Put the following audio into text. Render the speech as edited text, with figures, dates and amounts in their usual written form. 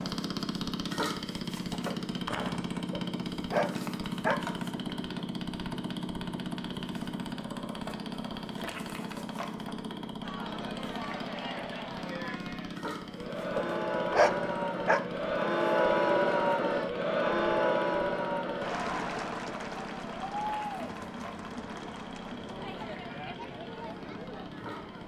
(no speech)